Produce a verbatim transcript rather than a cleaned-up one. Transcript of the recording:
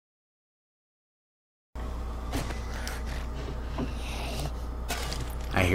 (no speech)